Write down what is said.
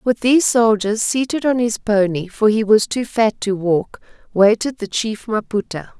With these soldiers seated on his pony, for he was too fat to walk, waited the chief Maputa.